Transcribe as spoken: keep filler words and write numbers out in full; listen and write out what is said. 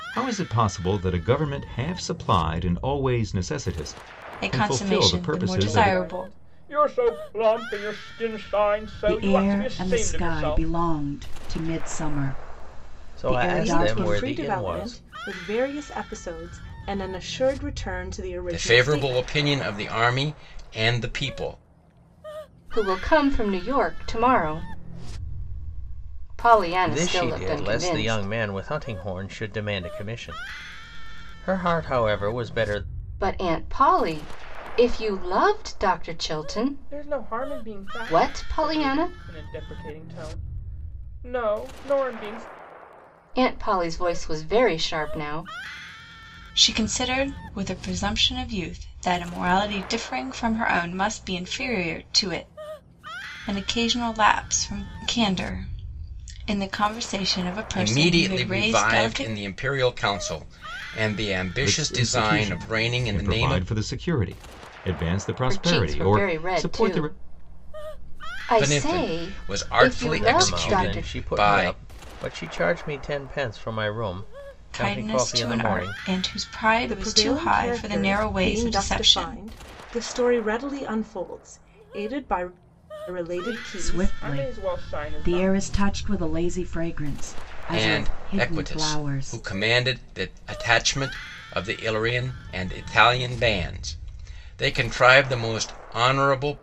How is it possible that a government half-supplied and always necessitous a can fulfill the purposes more desirable. Of You're so plump and your skin shines so the you air have to be and the sky belonged to midsummer. So the I asked them where the inn was. With various episodes and an assured return to the original. The favorable statement. Opinion of the army and the people. Who will come from New York tomorrow. Pollyanna this still looked unconvinced. Lest the young man with hunting horn should demand a commission. Her heart, however, was better. But Aunt Polly, if you loved Doctor Chilton... There's no harm in being fat. What, Pollyanna? In a deprecating tone. No, nor in being... Aunt Polly's voice was very sharp now. She considered, with a presumption of youth, that a morality differing from her own must be inferior to it. An occasional lapse from candor in the conversation of a person immediately revived delicate... in the Imperial Council, and the ambitious design of reigning in the name of... for the security, advance the prosperity, or support too. the... I say, was artfully executed she put by... Up, but she charged me ten pence for my room, kindness to an art, and whose pride the was too high for the narrow ways of deception. Defined, the story readily unfolds, aided by a related key. Swiftly, well the air is touched with a lazy fragrance, as and of hidden Equitus, flowers. Who commanded the attachment of the Illyrian and Italian bands. They contrived the most honorable